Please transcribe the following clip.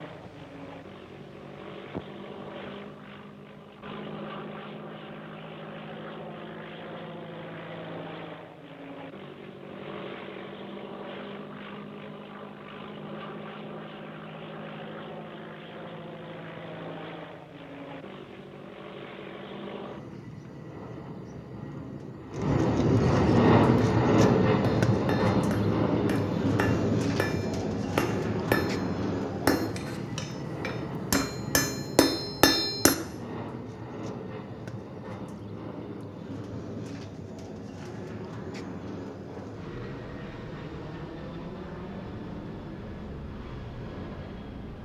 (no speech)